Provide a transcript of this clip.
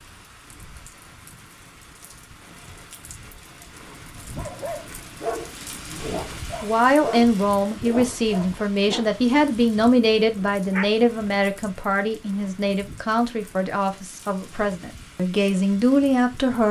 While in Rome, he received information that he had been nominated by the Native American Party in his native country for the office of president. Gazing duly after her,